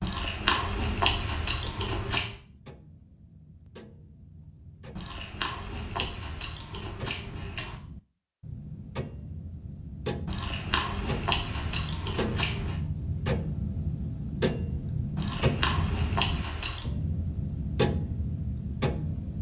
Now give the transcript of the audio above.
(no speech)